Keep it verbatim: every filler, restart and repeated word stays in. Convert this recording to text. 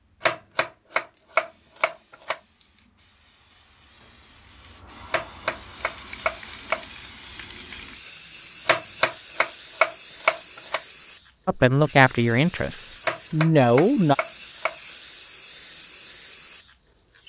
Up and look after your interests. No, not...